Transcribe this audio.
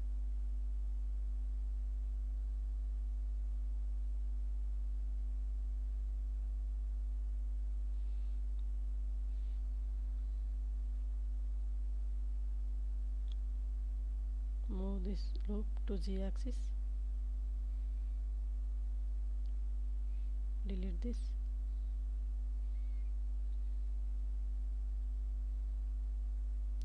Move this loop to Z-axis. Delete this.